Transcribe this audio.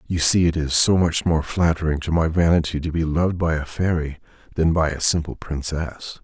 You see, it is so much more flattering to my vanity to be loved by a fairy than by a simple princess.